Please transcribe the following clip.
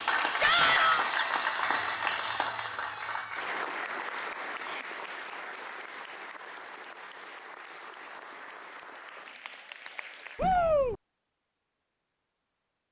(no speech)